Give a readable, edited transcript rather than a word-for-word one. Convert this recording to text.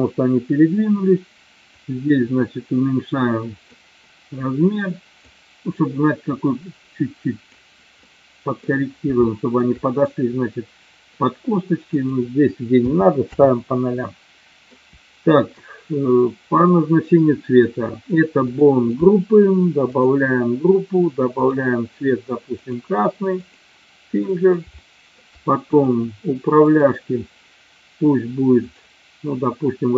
Вот они передвинулись. Здесь, значит, уменьшаем размер, ну, чтобы знать, какой, чуть-чуть подкорректируем, чтобы они подошли, значит, под косточки. Но здесь, где не надо, ставим по нолям. Так, по назначению цвета. Это бон группы. Добавляем группу, добавляем цвет, допустим, красный. Finger. Потом управляшки. Пусть будет, ну, допустим,